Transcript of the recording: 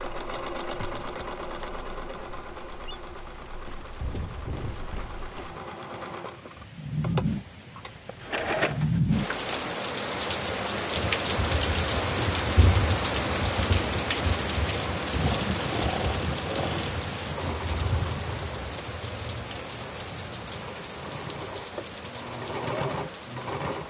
(no speech)